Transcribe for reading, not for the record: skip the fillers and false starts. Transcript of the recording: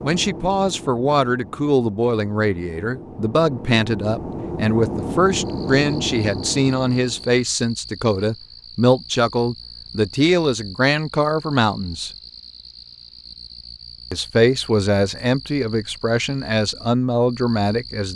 When she paused for water to cool the boiling radiator, the bug panted up, and with the first grin she had seen on his face since Dakota, Milt chuckled, "The Teal is a grand car for mountains." His face was as empty of expression, as unmelodramatic as